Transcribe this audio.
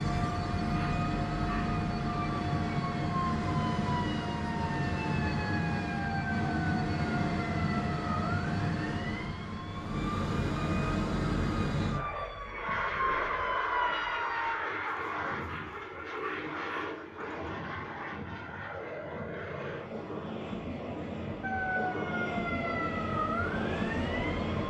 (no speech)